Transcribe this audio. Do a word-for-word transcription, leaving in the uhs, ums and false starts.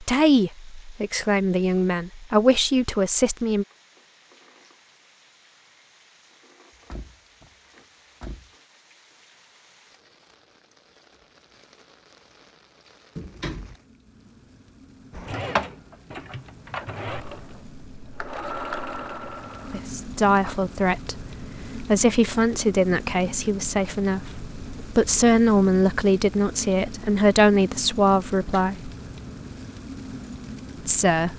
"Stay!" exclaimed the young man. "I wish you to assist me in..." This direful threat, as if he fancied in that case he was safe enough. But Sir Norman luckily did not see it, and heard only the suave reply. "Sir,